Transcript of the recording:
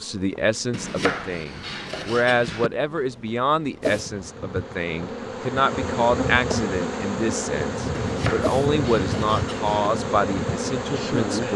to the essence of a thing, whereas whatever is beyond the essence of a thing cannot be called accident in this sense, but only what is not caused by the essential principle